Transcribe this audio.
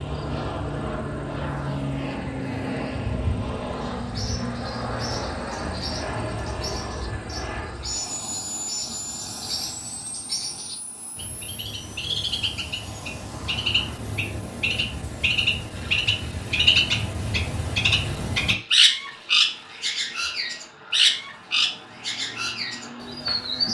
(no speech)